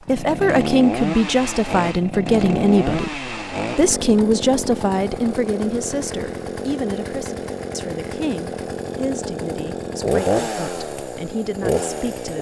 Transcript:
If ever a king could be justified in forgetting anybody, this king was justified in forgetting his sister, even at a christening. As for the king, his dignity was greatly hurt, and he did not speak to